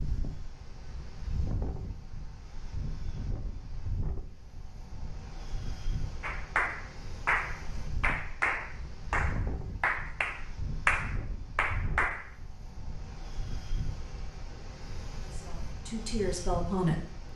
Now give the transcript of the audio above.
2 tears fell upon it.